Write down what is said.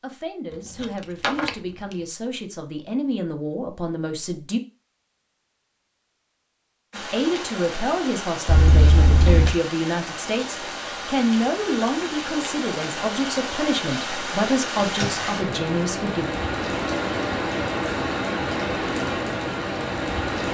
Offenders who have refused to become the associates of the enemy in the war upon the most seductive aided to repel his hostile invasion of the territory of the United States can no longer be considered as objects of punishment, but as objects of a generous forgiveness.